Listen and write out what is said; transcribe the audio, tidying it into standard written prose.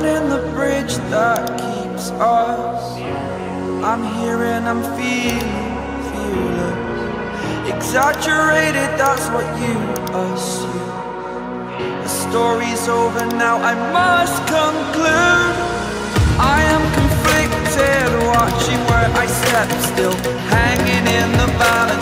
In the bridge that keeps us, I'm here and I'm feeling fearless. Exaggerated, that's what you assume. The story's over now, I must conclude. I am conflicted, watching where I step still, hanging in the balance.